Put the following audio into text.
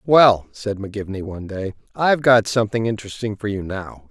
"Well," said McGivney one day, "I've got something interesting for you now."